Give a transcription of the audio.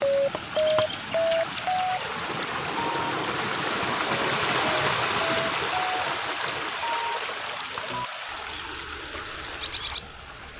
(no speech)